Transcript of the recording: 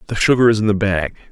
The sugar is in the bag.